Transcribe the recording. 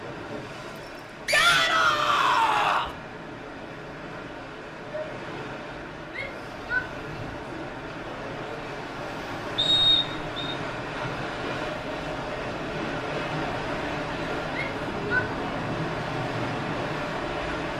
(no speech)